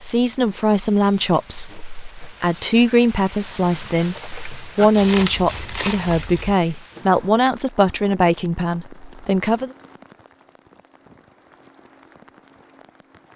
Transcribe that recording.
Season and fry some lamb chops. Add 2 green peppers sliced thin, 1 onion chopped and a herb bouquet. Melt 1 ounce of butter in a baking pan, then cover